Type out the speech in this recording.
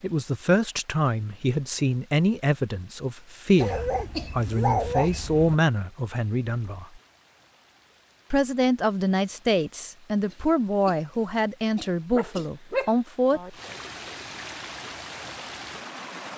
It was the first time he had seen any evidence of fear, either in the face or manner of Henry Dunbar. President of the United States, and the poor boy who had entered Buffalo on foot